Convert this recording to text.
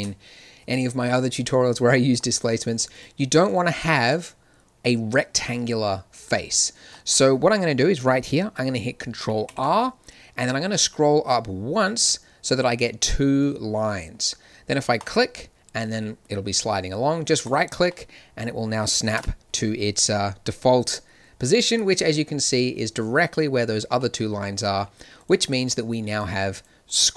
in any of my other tutorials where I use displacements, you don't want to have a rectangular face. So what I'm going to do is right here, I'm going to hit Control R, and then I'm going to scroll up once so that I get 2 lines. Then if I click, and then it'll be sliding along, just right click, and it will now snap to its default position, which as you can see is directly where those other 2 lines are, which means that we now have